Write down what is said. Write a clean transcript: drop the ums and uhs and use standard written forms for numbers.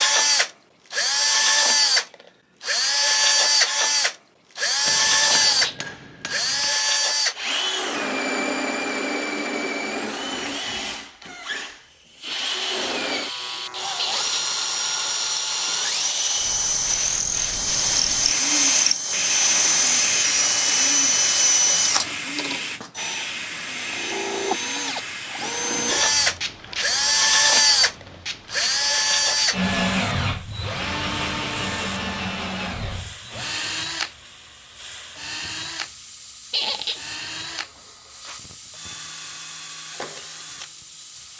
(no speech)